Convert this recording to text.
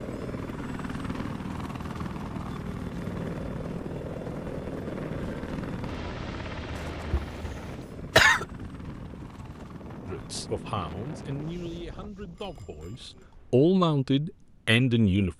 Of hounds and nearly 100 dog boys, all mounted and in uniform.